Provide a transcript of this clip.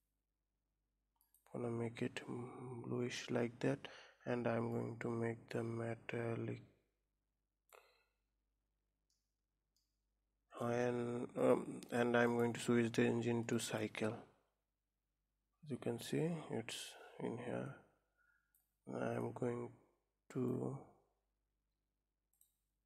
gonna make it bluish like that, and I'm going to make the metallic and I'm going to switch the engine to cycle. As you can see, it's in here. I'm going to